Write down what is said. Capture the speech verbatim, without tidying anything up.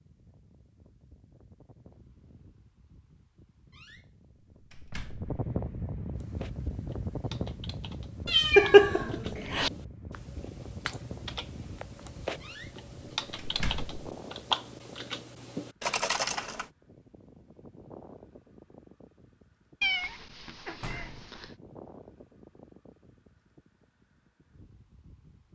(no speech)